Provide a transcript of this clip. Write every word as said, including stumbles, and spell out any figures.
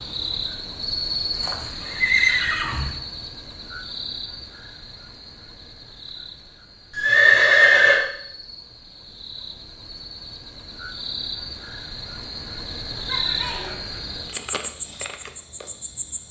(no speech)